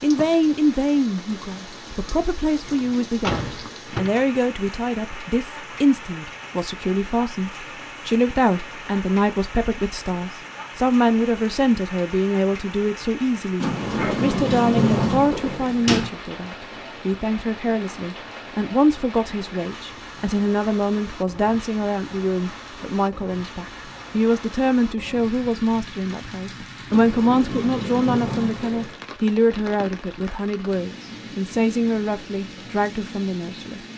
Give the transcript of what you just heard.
In vain, you cry. The proper place for you is the yard. And there you go to be tied up this instant. Was securely fastened. She looked out, and the night was peppered with stars. Some man would have resented her being able to do it so easily, but Mr. Darling had far too fine a nature for that. He thanked her carelessly, and once forgot his rage, and in another moment was dancing around the room with Michael on his back. He was determined to show who was master in that house, and when commands could not draw Nana from the kennel, he lured her out of it with honeyed words, and seizing her roughly, dragged her from the nursery.